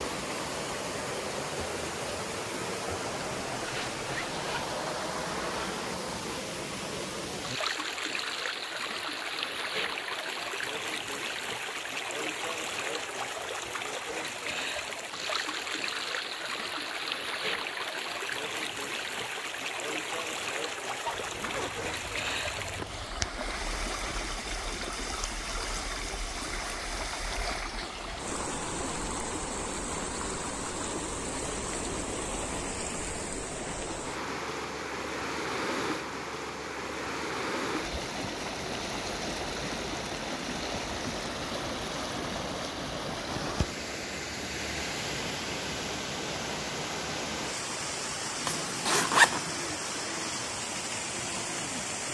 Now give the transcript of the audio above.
(no speech)